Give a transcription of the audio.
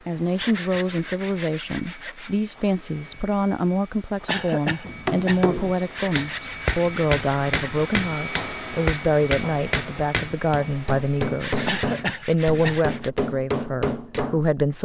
As nations rose in civilization, these fancies put on a more complex form and a more poetic fullness. A poor girl died of a broken heart and was buried at night at the back of the garden by the Negroes, and no one wept at the grave of her who had been so